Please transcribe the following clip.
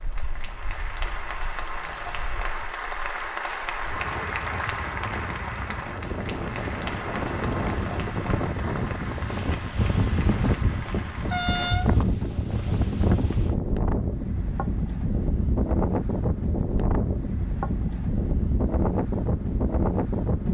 (no speech)